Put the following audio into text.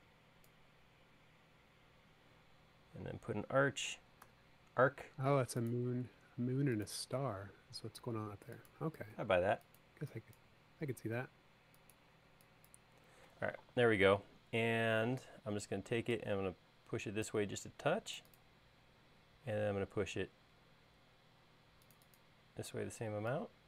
And then put an arc. Oh, it's a moon and a star. That's what's going on up there. Okay. I'd buy that. Guess I could see that. All right, there we go. And I'm just going to take it and I'm going to push it this way just a touch. And then I'm going to push it this way the same amount.